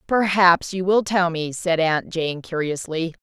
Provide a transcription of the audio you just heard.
"Perhaps you will tell me," said Aunt Jane curiously.